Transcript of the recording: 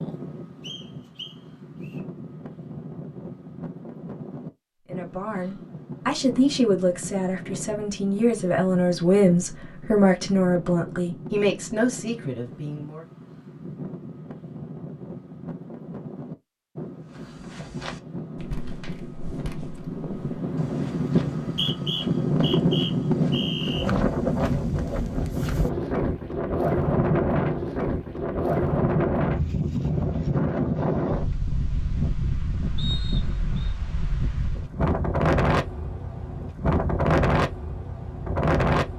In a barn. I should think she would look sad after 17 years of Eleanor's whims, remarked Nora bluntly. He makes no secret of being more...